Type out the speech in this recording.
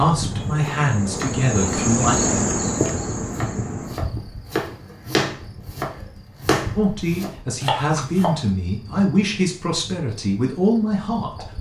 clasped my hands together through lightning. Haughty as he has been to me, I wish his prosperity with all my heart.